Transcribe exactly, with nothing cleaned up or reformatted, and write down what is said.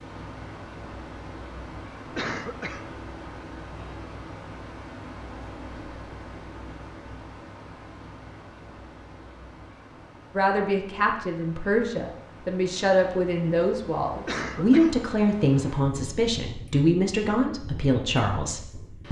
Rather be a captive in Persia than be shut up within those walls. We don't declare things upon suspicion, do we, Mister Gaunt? Appealed Charles.